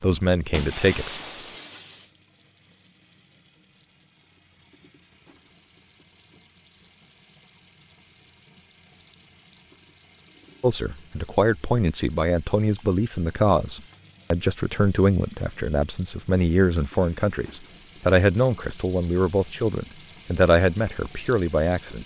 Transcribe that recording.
Those men came to take it. Closer, and acquired poignancy by Antonia's belief in the cause. I had just returned to England after an absence of many years in foreign countries, that I had known Crystal when we were both children, and that I had met her purely by accident